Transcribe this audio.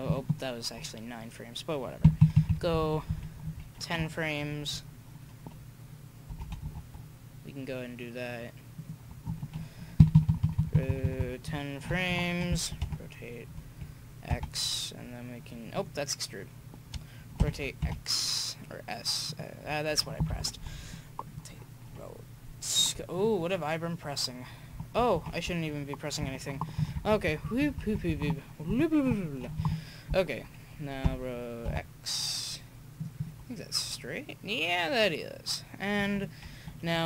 Oh, that was actually 9 frames, but whatever. Go 10 frames. We can go ahead and do that. 10 frames. Rotate X, and then we can... Oh, that's extrude. Rotate X, or S. That's what I pressed. Rotate. Oh, what have I been pressing? Oh, I shouldn't even be pressing anything. Okay. Okay, now row X. I think that's straight. Yeah, that is. And